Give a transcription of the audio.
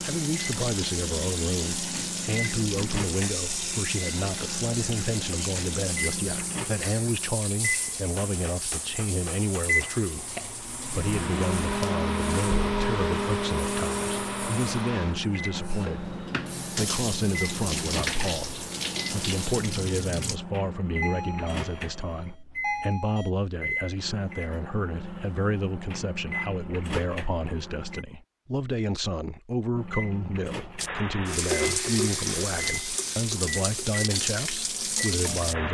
I mean, we used to buy this thing of our own room. Anne threw open the window, for she had not the slightest intention of going to bed just yet. That Anne was charming and loving enough to chain him anywhere was true, but he had begun to find the murder terribly irksome at times. Once again, she was disappointed. They crossed into the front without a pause, but the importance of the event was far from being recognized at this time. And Bob Loveday, as he sat there and heard it, had very little conception how it would bear upon his destiny. Loveday and Son, Overcombe Mill, continued the man, leading from the wagon. As the Black Diamond chaps, with their